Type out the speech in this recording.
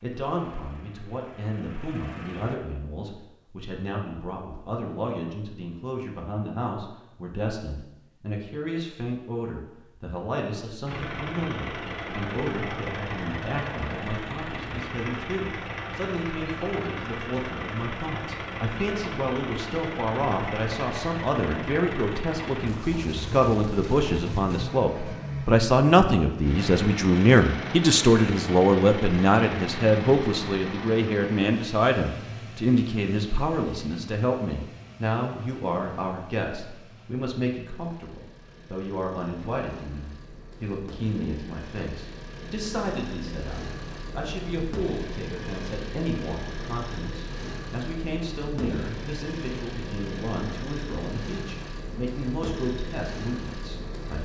It dawned upon me to what end the puma and the other animals, which had now been brought with other luggage into the enclosure behind the house, were destined, and a curious faint odor, the halitus of something unfamiliar, an odor that I had in the background of my consciousness hitherto, suddenly came forward to the forefront of my thoughts. I fancied while we were still far off that I saw some other, very grotesque-looking creatures scuttle into the bushes upon the slope. But I saw nothing of these as we drew nearer. He distorted his lower lip and nodded his head hopelessly at the gray-haired man beside him, to indicate his powerlessness to help me. Now you are our guest. We must make you comfortable, though you are uninvited. He looked keenly into my face. Decidedly, said I should be a fool to take offense at any want of confidence. As we came still nearer, this individual began to run to and fro on the beach, making the most grotesque movements. I